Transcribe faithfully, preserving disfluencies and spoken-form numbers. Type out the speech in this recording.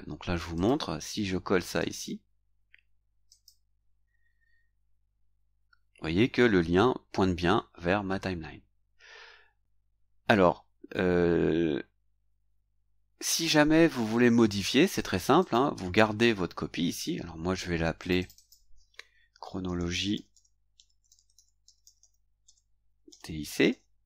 Donc là je vous montre, si je colle ça ici, vous voyez que le lien pointe bien vers ma timeline. Alors, euh, si jamais vous voulez modifier, c'est très simple, hein, vous gardez votre copie ici. Alors moi je vais l'appeler chronologie T I C.